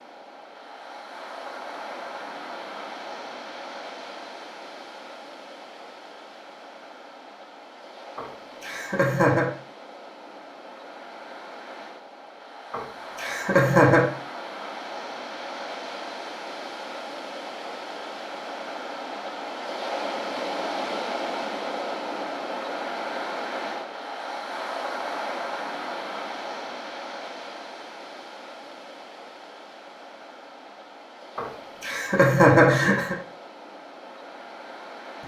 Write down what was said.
(no speech)